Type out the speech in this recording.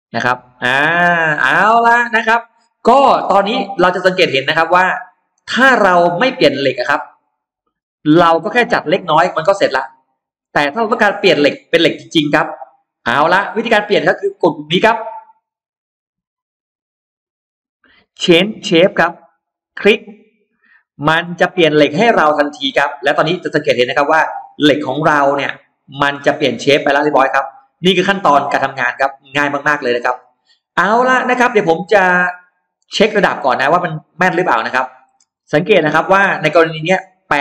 นะครับเอาละนะครับก็ตอนนี้เราจะสังเกตเห็นนะครับว่าถ้าเราไม่เปลี่ยนเหล็กครับเราก็แค่จัดเล็กน้อยมันก็เสร็จละแต่ถ้าเราต้องการเปลี่ยนเหล็กเป็นเหล็กจริงๆครับเอาละวิธีการเปลี่ยนก็คือกดปุ่มนี้ครับ change shape ครับคลิกมันจะเปลี่ยนเหล็กให้เราทันทีครับและตอนนี้จะสังเกตเห็นนะครับว่าเหล็กของเราเนี่ยมันจะเปลี่ยนเชฟไปแล้วเรียบร้อยครับนี่คือขั้นตอนการทำงานครับง่ายมากๆเลยนะครับเอาละนะครับเดี๋ยวผมจะเช็คระดับก่อนนะว่ามันแม่นหรือเปล่านะครับสังเกตนะครับว่าในกรณีนี้